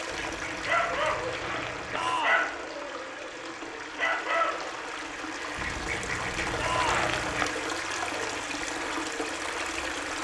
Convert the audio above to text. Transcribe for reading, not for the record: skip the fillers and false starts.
(no speech)